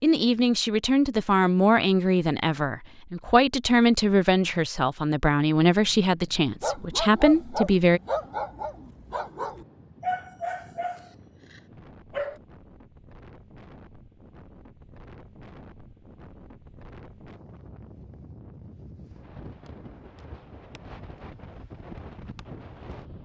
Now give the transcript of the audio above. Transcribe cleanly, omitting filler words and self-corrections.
In the evening, she returned to the farm more angry than ever, and quite determined to revenge herself on the brownie whenever she had the chance, which happened to be very...